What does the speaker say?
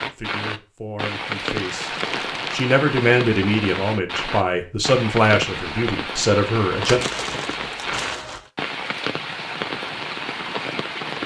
figure, form, and face. She never demanded immediate homage by the sudden flash of her beauty, said of her a gentle...